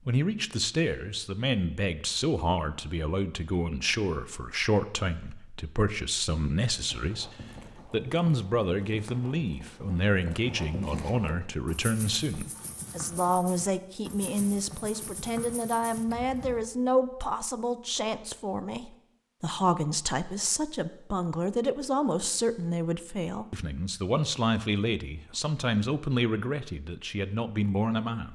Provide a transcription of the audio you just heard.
When he reached the stairs, the men begged so hard to be allowed to go on shore for a short time to purchase some necessaries that Gun's brother gave them leave on their engaging on honour to return soon. As long as they keep me in this place pretending that I am mad, there is no possible chance for me. The Hoggins type is such a bungler that it was almost certain they would fail. Evenings, the once lively lady sometimes openly regretted that she had not been born a man.